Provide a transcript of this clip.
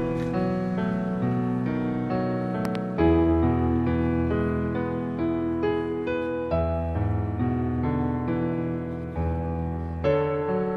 (no speech)